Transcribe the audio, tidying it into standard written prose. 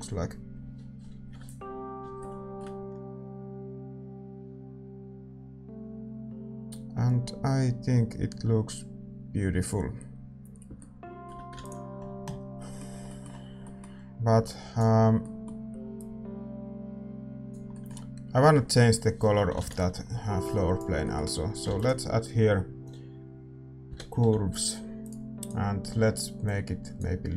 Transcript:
looks like. And I think it looks beautiful. But I want to change the color of that floor plane also. So let's add here curves and let's make it maybe